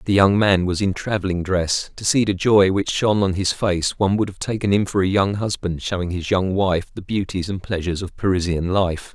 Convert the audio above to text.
The young man was in travelling dress. To see the joy which shone on his face, one would have taken him for a young husband showing his young wife the beauties and pleasures of Parisian life.